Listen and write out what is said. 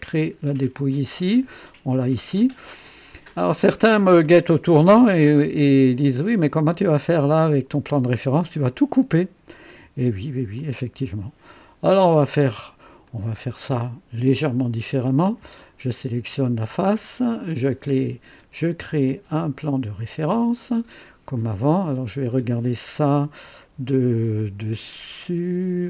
créer la dépouille ici, on l'a ici. Alors certains me guettent au tournant et disent « Oui, mais comment tu vas faire là avec ton plan de référence? Tu vas tout couper ». Et oui, effectivement. Alors on va faire ça légèrement différemment. Je sélectionne la face, je crée un plan de référence, comme avant. Alors je vais regarder ça de dessus.